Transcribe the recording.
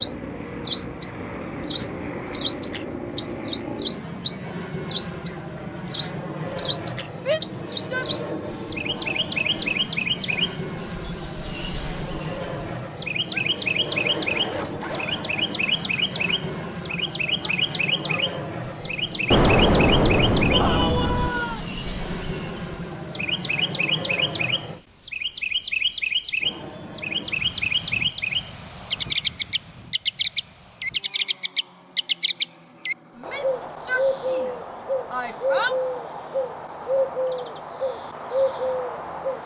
I found